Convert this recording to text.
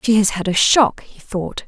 She has had a shock, he thought.